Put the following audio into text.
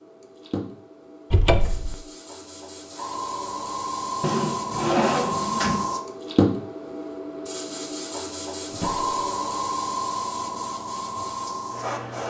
(no speech)